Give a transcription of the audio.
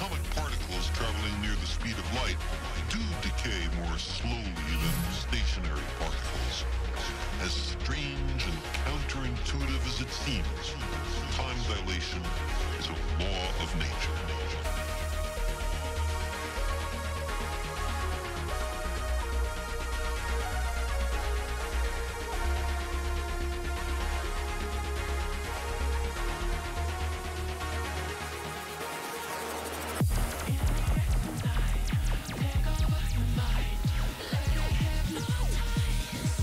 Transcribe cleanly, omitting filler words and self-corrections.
Atomic particles traveling near the speed of light do decay more slowly than stationary particles. As strange and counterintuitive as it seems, time dilation is a law of nature.